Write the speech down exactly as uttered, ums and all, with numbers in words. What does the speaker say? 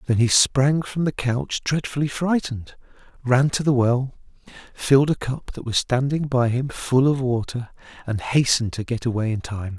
Then he sprang from the couch, dreadfully frightened, ran to the well, filled a cup that was standing by him full of water, and hastened to get away in time.